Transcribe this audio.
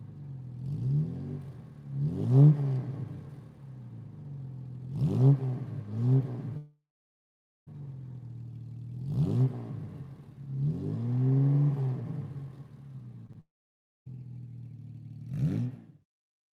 (no speech)